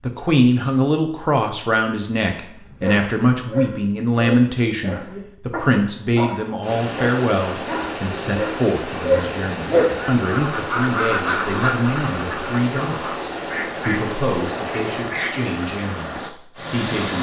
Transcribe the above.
The queen hung a little cross round his neck, and after much weeping and lamentation, the prince bade them all farewell and set forth on his journey. Wandering for 3 days, they met a man with 3 dogs, who proposed that they should exchange animals, he taking